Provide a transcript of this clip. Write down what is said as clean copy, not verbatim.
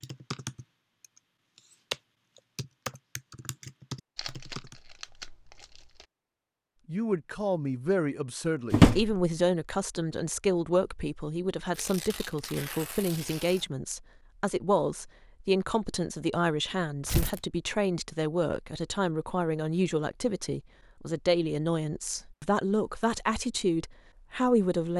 You would call me very absurdly. Even with his own accustomed and skilled work people, he would have had some difficulty in fulfilling his engagements. As it was, the incompetence of the Irish hands, who had to be trained to their work at a time requiring unusual activity, was a daily annoyance. That look, that attitude, how he would have